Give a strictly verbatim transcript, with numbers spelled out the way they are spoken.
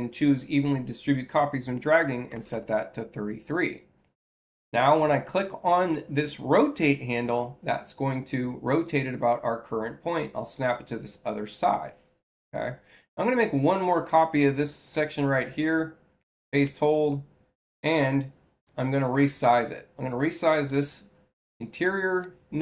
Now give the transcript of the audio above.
and choose evenly distribute copies when dragging and set that to thirty-three. Now when I click on this rotate handle, that's going to rotate it about our current point. I'll snap it to this other side. Okay. I'm going to make one more copy of this section right here, paste hold, and I'm going to resize it. I'm going to resize this interior